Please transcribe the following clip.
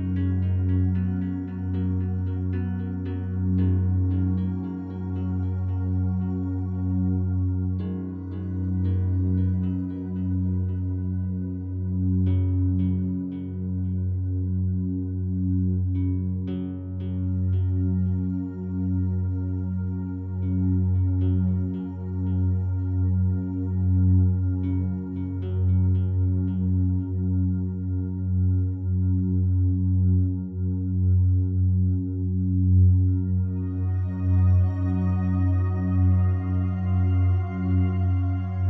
(no speech)